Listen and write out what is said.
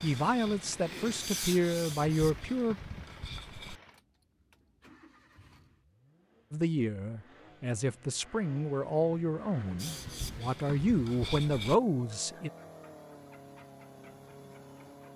Ye violets that first appear by your pure of the year, as if the spring were all your own, what are you when the rose